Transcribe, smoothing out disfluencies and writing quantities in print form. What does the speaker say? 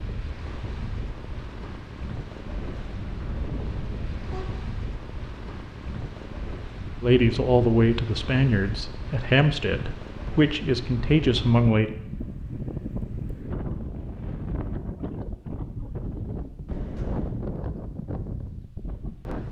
Ladies all the way to the Spaniards at Hampstead, which is contagious among ladies.